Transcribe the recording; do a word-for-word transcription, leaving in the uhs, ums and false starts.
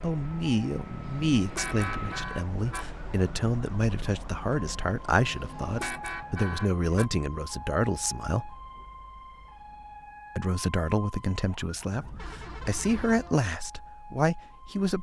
"Oh me, oh me!" exclaimed the wretched Emily, in a tone that might have touched the hardest heart, I should have thought, but there was no relenting in Rosa Dartle's smile. Said Rosa Dartle with a contemptuous laugh. "I see her at last. Why, he was a